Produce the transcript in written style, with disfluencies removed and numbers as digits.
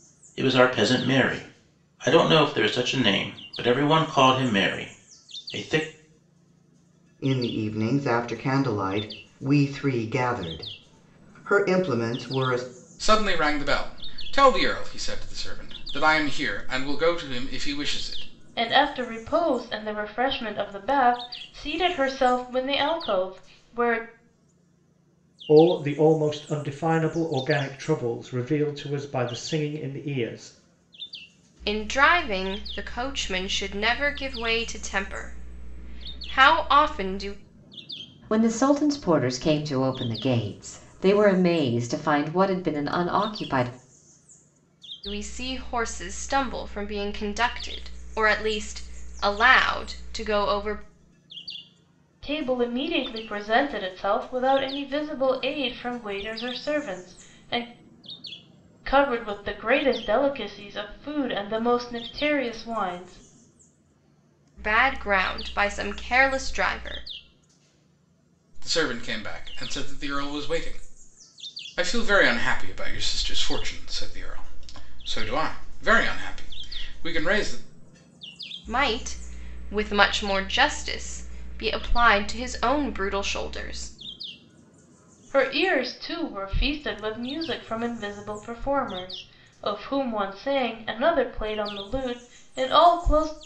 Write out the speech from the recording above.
It was our peasant Mary. I don't know if there is such a name, but everyone called him Mary. In the evenings after candlelight, we three gathered. Her implements were Suddenly rang the bell. "Tell the Earl," he said to the servant, "that I am here, and will go to him if he wishes it." And after repose and the refreshment of the bath, seated herself in the alcove, where all the almost undefinable organic troubles revealed to us by the singing in the ears. In driving, the coachman should never give way to temper. How often When the Sultan's porters came to open the gates, they were amazed to find what had been an unoccupied. We see horses stumble from being conducted, or at least allowed, to go over. Table immediately presented itself without any visible aid from waiters or servants, and covered with the greatest delicacies of food and the most nectareous wines. Bad ground by some careless driver. The servant came back and said that the Earl was waiting. "I feel very unhappy about your sister's fortune," said the Earl. "So do I. Very unhappy. We can raise them." Might, with much more justice, be applied to his own brutal shoulders. Her ears, too, were feasted with music from invisible performers, of whom one sang, another played on the lute, and all close